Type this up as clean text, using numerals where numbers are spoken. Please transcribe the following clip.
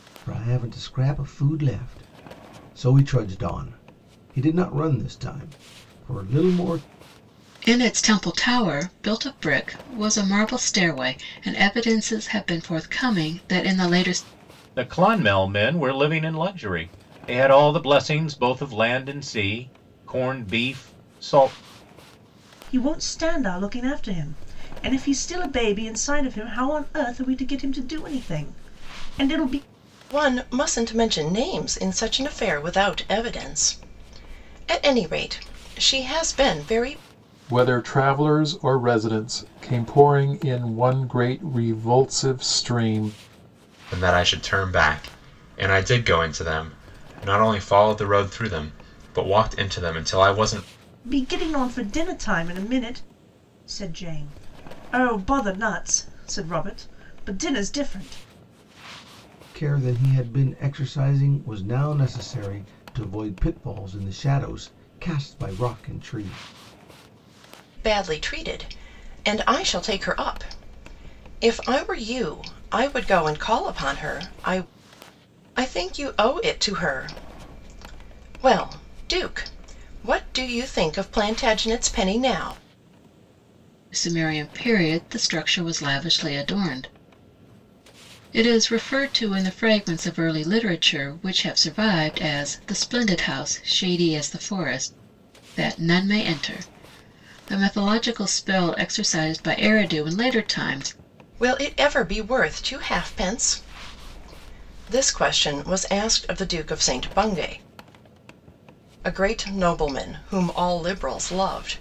for I haven't a scrap of food left." So he trudged on. He did not run this time. For a little more. In its temple tower, built of brick, was a marble stairway, and evidences have been forthcoming that in the later... The Clonmel men were living in luxury. They had all the blessings both of land and sea, corned beef, salt. "You won't stand our looking after him. And if he's still a baby inside of him, how on earth are we to get him to do anything? And it'll be..." One mustn't mention names in such an affair without evidence. At any rate, she has been very... Whether travelers or residents came pouring in one great revulsive stream. And that I should turn back. And I did go into them. Not only followed the road through them, but walked into them until I wasn't... "Be getting on for dinner time in a minute," said Jane. "Oh, bother nuts," said Robert. "But dinner's different." Care that he had been exercising was now necessary to avoid pitfalls in the shadows cast by rock and tree. "Badly treated, and I shall take her up. If I were you, I would go and call upon her. I think you owe it to her. Well, Duke, what do you think of Plantagenet's penny now?" In the Sumerian period, the structure was lavishly adorned. It is referred to in the fragments of early literature which have survived as the splendid house, shady as the forest, that none may enter, the mythological spell exercised by Eridu in later times. Will it ever be worth 2 halfpence? This question was asked of the Duke of St. Bungay, a great nobleman whom all liberals loved.